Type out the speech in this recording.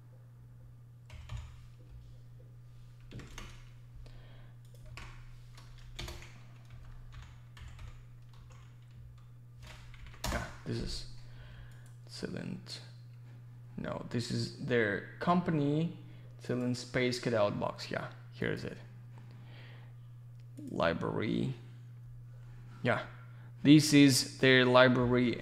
This is Cylint. No, this is their company. Cylint Space Cadet box. Yeah, here is it. Library. Yeah, this is their library